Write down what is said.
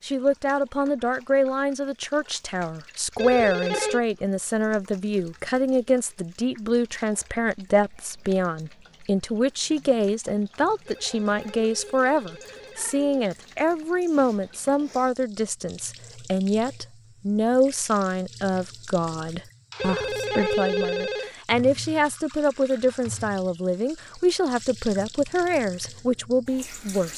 She looked out upon the dark gray lines of the church tower, square and straight in the center of the view, cutting against the deep blue transparent depths beyond, into which she gazed and felt that she might gaze forever, seeing at every moment some farther distance, and yet no sign of God. "Ah," replied Margaret, "and if she has to put up with a different style of living, we shall have to put up with her airs, which will be worse